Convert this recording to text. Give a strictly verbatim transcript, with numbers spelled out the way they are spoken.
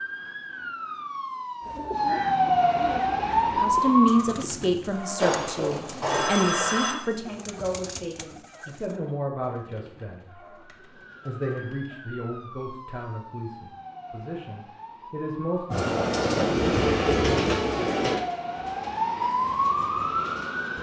Custom means of escape from his servitude, and the seat for Tankerville was vacant. I said no more about it just then. As they had reached the old ghost town of Gleason position, it is most...